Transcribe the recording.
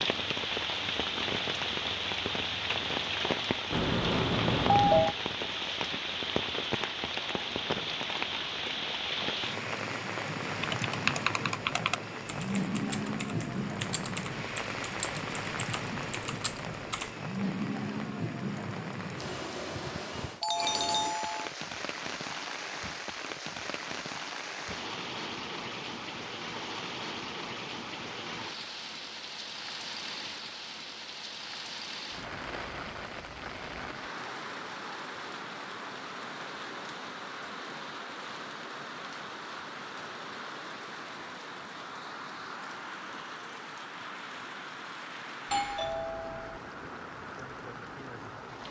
(no speech)